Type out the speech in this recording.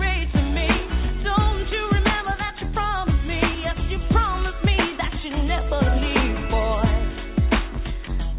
(no speech)